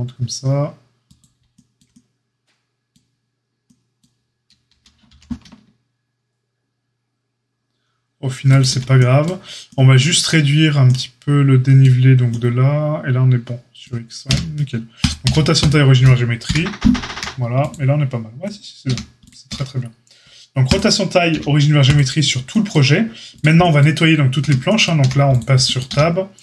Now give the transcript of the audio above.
Comme ça. Au final, c'est pas grave. On va juste réduire un petit peu le dénivelé donc de là. Et là, on est bon sur X. Ouais, nickel. Donc, rotation de taille, origine, géométrie. Voilà. Et là, on est pas mal. Ouais, c'est bien. C'est très très bien. Donc, rotation de taille, origine, géométrie sur tout le projet. Maintenant, on va nettoyer donc toutes les planches. Hein. Donc là, on passe sur Tab.